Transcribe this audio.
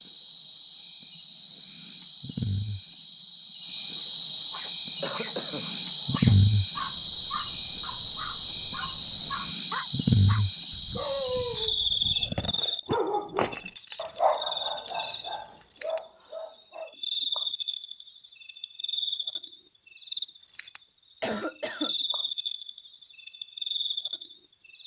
(no speech)